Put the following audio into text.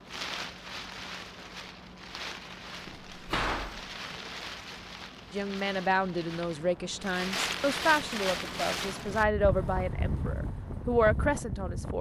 Young men abounded in those rakish times. Most fashionable of the clubs was presided over by an emperor, who wore a crescent on his forehead.